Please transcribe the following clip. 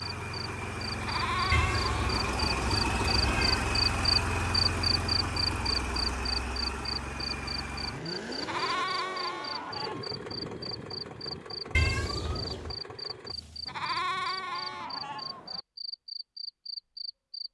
(no speech)